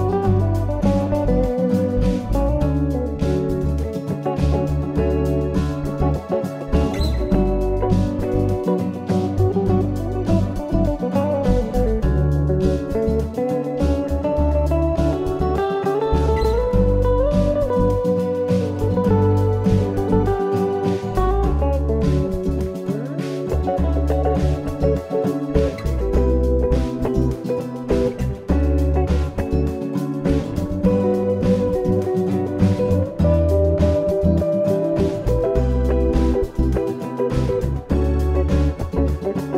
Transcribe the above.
(no speech)